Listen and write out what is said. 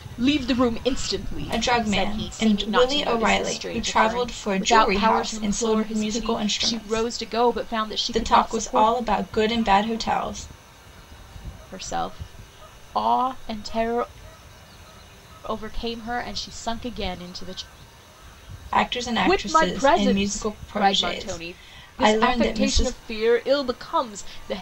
Leave the room instantly, a drug man, and Willie O'Reilly, who traveled for a jewelry house and sold musical instruments. She rose to go, but found that she could not. The talk was all about good and bad hotels. Herself. Awe and terror overcame her, and she sunk again into the actors and actresses and musical proteges. I learned that affectation of fear ill becomes the